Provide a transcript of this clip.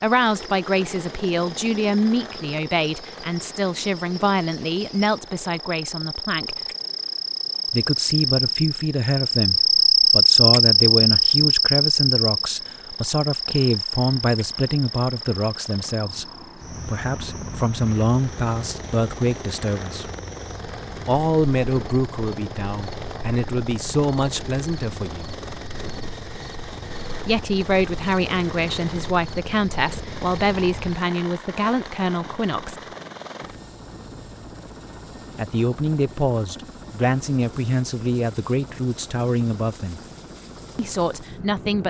Aroused by Grace's appeal, Julia meekly obeyed and, still shivering violently, knelt beside Grace on the plank. They could see but a few feet ahead of them, but saw that they were in a huge crevice in the rocks, a sort of cave formed by the splitting apart of the rocks themselves, perhaps from some long past earthquake disturbance. All Meadowbrook will be down, and it will be so much pleasanter for you. Yeti rode with Harry Anguish and his wife the Countess, while Beverly's companion was the gallant Colonel Quinnox. At the opening they paused, glancing apprehensively at the great roots towering above them. He sought nothing but